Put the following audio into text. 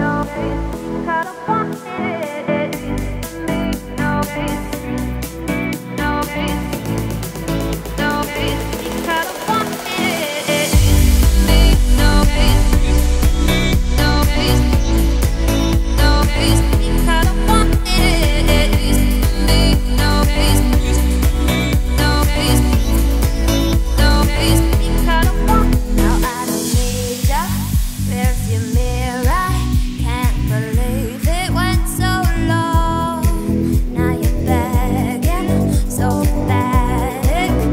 (no speech)